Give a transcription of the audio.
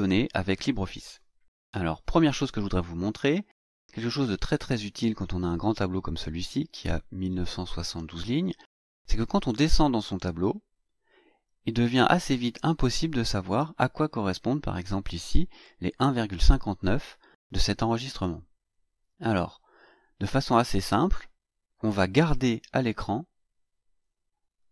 données avec LibreOffice. Alors, première chose que je voudrais vous montrer, quelque chose de très utile quand on a un grand tableau comme celui-ci, qui a 1972 lignes, c'est que quand on descend dans son tableau, il devient assez vite impossible de savoir à quoi correspondent par exemple ici les 1,59 de cet enregistrement. Alors, de façon assez simple, on va garder à l'écran